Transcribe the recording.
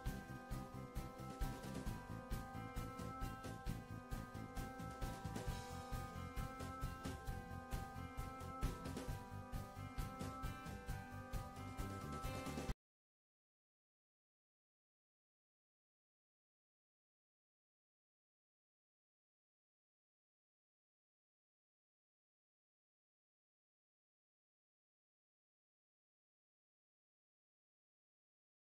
(no speech)